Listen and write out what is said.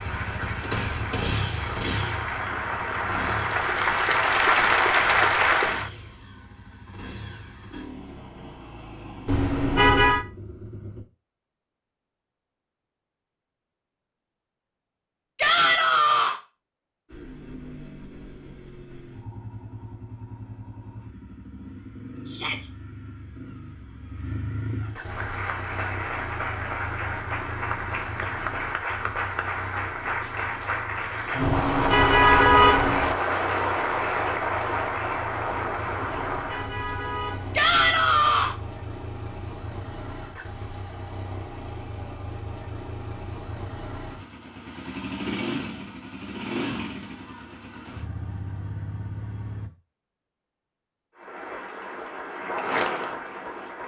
Shit!